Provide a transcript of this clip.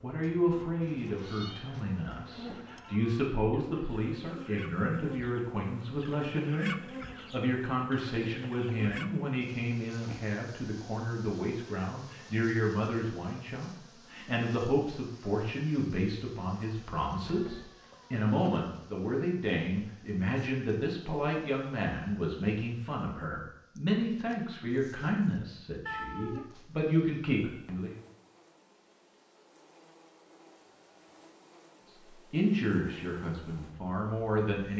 What are you afraid of her telling us? Do you suppose the police are ignorant of your acquaintance with Lacheneur? Of your conversation with him when he came in a cab to the corner of the waste ground near your mother's wine shop? And of the hopes of fortune you based upon his promises? In a moment the worthy dame imagined that this polite young man was making fun of her. "Many thanks for your kindness," said she, "but you can keep it, Julie." Injures your husband far more than any